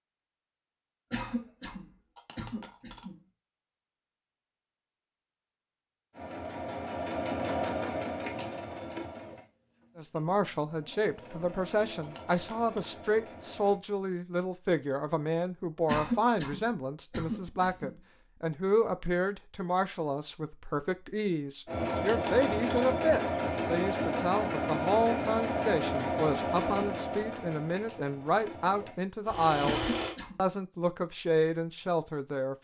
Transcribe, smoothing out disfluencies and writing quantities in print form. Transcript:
As the marshal had shaped for the procession, I saw the straight, soldierly little figure of a man who bore a fine resemblance to Mrs. Blackett, and who appeared to marshal us with perfect ease. "Your baby's in a fit," they used to tell, but the whole congregation was up on its feet in a minute and right out into the aisle. A pleasant look of shade and shelter there